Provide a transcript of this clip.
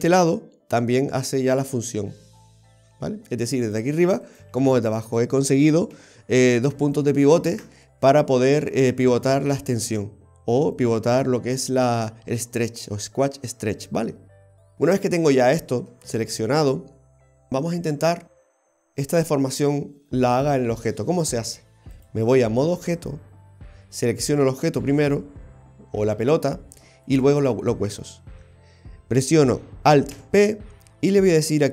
este lado también hace ya la función, ¿vale? Es decir, desde aquí arriba como desde abajo he conseguido 2 puntos de pivote para poder pivotar la extensión o pivotar lo que es el stretch o squash stretch, ¿vale? Una vez que tengo ya esto seleccionado, vamos a intentar esta deformación la haga en el objeto. ¿Cómo se hace? Me voy a modo objeto, selecciono el objeto primero o la pelota y luego los huesos. Presiono Alt P y le voy a decir aquí